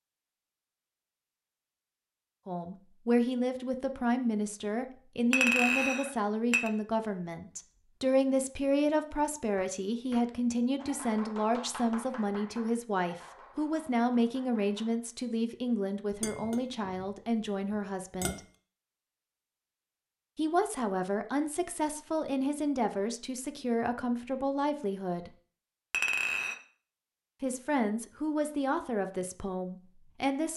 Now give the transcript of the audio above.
home, where he lived with the Prime Minister in the enjoyment of a salary from the government. During this period of prosperity, he had continued to send large sums of money to his wife, who was now making arrangements to leave England with her only child and join her husband. He was, however, unsuccessful in his endeavors to secure a comfortable livelihood. His friends, who was the author of this poem, and this